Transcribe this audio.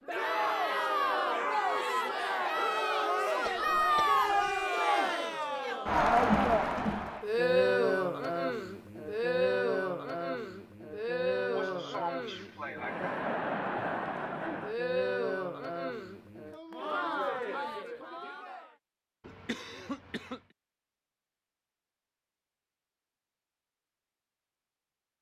(no speech)